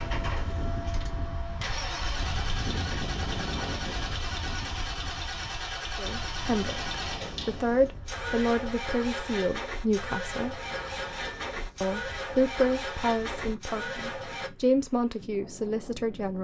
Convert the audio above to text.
Pembroke. The third, the Lord of the Privy Seal, Newcastle. Hooper, Powis and Parker. James Montague, Solicitor General.